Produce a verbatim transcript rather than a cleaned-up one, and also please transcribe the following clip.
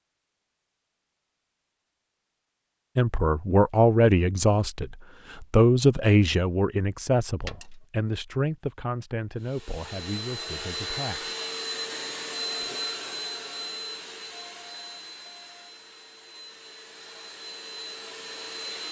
emperor were already exhausted. Those of Asia were inaccessible, and the strength of Constantinople had resisted his attack.